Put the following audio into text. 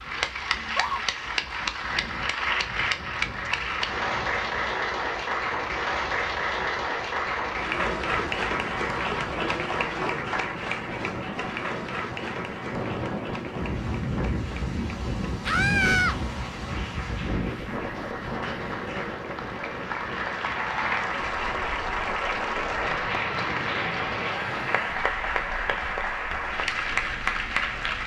(no speech)